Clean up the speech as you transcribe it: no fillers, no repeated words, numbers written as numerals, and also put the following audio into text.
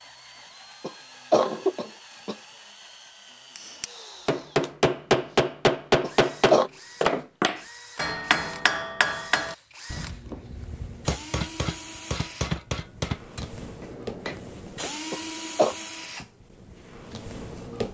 (no speech)